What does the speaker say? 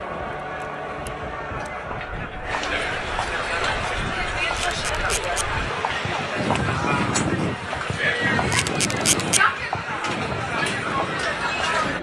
(no speech)